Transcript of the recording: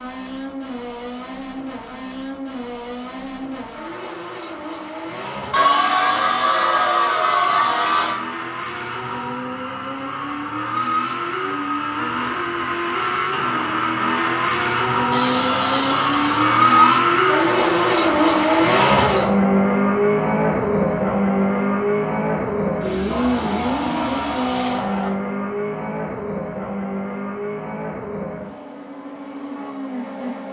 (no speech)